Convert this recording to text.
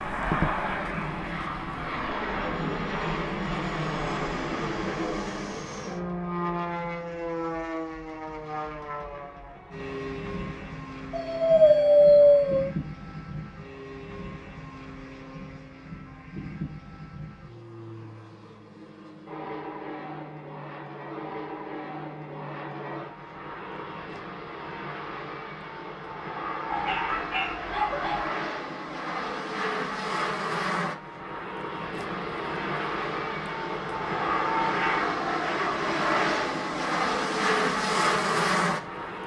(no speech)